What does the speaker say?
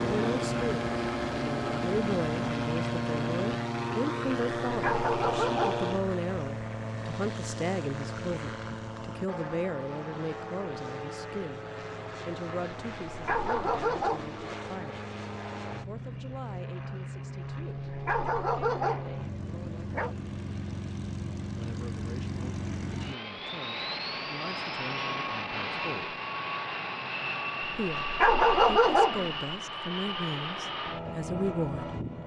Little boy goes to the Lord, then from their father, sheep with the bow and arrow, to hunt the stag in his covert, to kill the bear in order to make clothes out of his skin, and to rub 2 pieces of wood together to make a fire. 4th of July, 1862. Whenever the ration was march the trains on the compound school. Here, take this gold dust from my wings as a reward.